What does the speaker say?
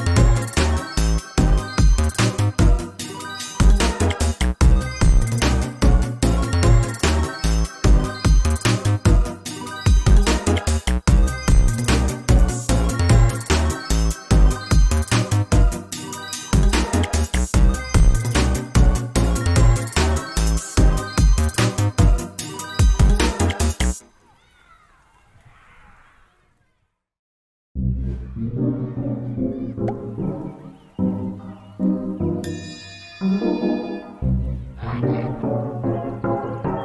(no speech)